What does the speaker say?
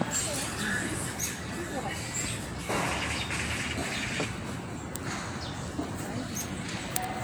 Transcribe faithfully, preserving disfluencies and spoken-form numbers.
(no speech)